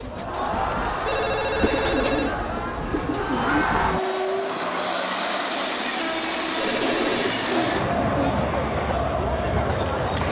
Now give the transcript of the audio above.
(no speech)